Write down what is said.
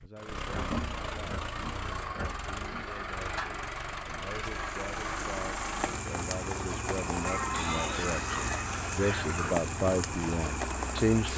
As I was walking my wife through the noted that it is rubbing up in that direction. This is about 5 p.m. Seems